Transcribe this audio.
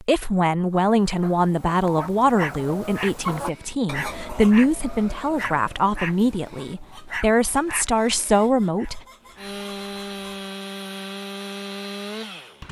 If when Wellington won the Battle of Waterloo in 1815, the news had been telegraphed off immediately, there are some stars so remote